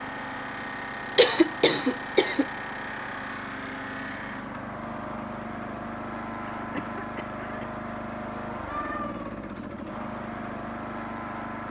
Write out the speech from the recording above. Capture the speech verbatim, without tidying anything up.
(no speech)